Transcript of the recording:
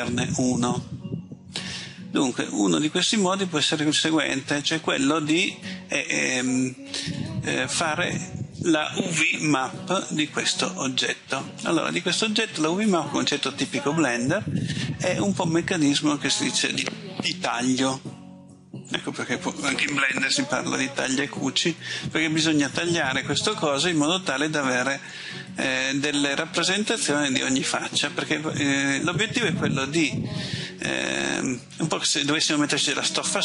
uno. Dunque, uno di questi modi può essere il seguente, cioè quello di fare la UV map di questo oggetto. Allora, di questo oggetto, la UV map, concetto tipico Blender, è un po' un meccanismo che si dice di taglio. Ecco perché anche in Blender si parla di taglia e cuci, perché bisogna tagliare questo coso in modo tale da avere delle rappresentazioni di ogni faccia, perché l'obiettivo è quello di un po' se dovessimo metterci la stoffa